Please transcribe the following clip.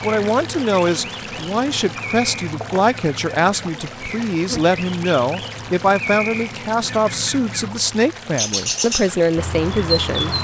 What I want to know is, why should Cresty the flycatcher ask me to please let him know if I found any cast-off suits of the snake family? The prisoner in the same position